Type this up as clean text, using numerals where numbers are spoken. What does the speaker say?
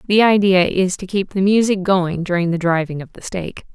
The idea is to keep the music going during the driving of the stake.